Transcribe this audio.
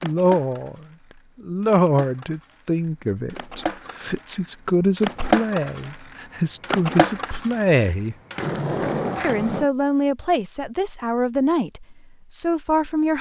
Lord, to think of it. It's as good as a play. As good as a play. Here in so lonely a place at this hour of the night, so far from your